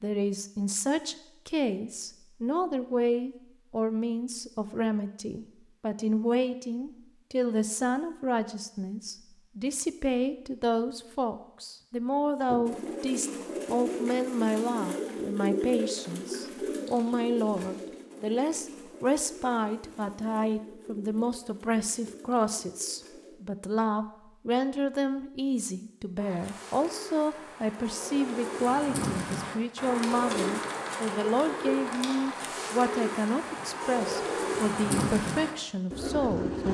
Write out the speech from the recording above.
There is, in such case, no other way or means of remedy, but in waiting till the Sun of Righteousness dissipate those fogs. The more thou didst augment my love and my patience, O my Lord, the less respite had I from the most oppressive crosses, but love rendered them easy to bear. Also I perceive the quality of the spiritual mother, for the Lord gave me what I cannot express for the perfection of souls.